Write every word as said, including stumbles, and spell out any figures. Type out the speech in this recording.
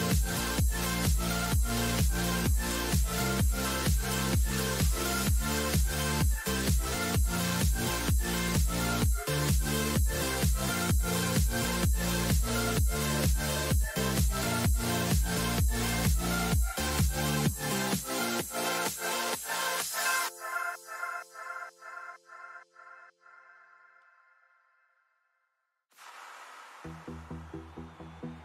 (no speech)